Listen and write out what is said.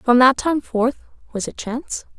From that time forth, was it chance?